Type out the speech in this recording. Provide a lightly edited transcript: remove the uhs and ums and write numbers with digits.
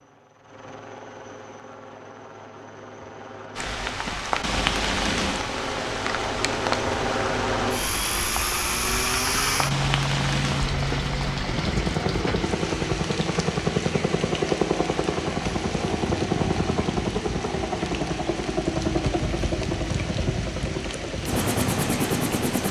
(no speech)